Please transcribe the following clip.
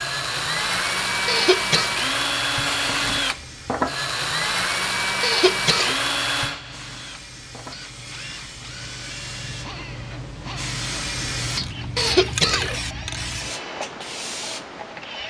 (no speech)